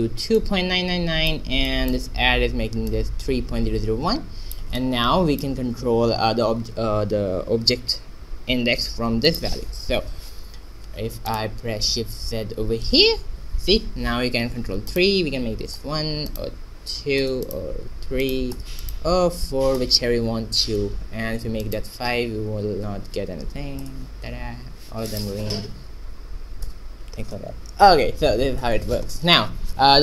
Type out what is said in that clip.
2.999, and this add is making this 3.001. and now we can control the object index from this value. So if I press Shift Z over here, see, now we can control 3. We can make this 1 or 2 or 3 or 4, whichever you want to. And if we make that 5, we will not get anything. Ta-da! All of them green. Things like that. Okay, so this is how it works. Now